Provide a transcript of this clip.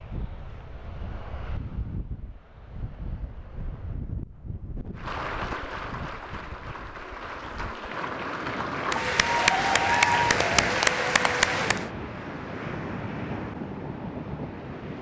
(no speech)